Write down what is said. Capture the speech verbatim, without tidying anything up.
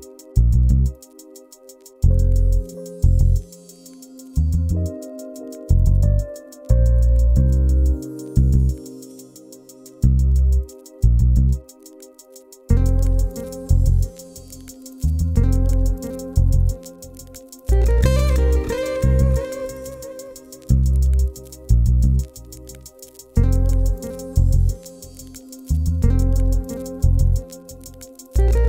(no speech)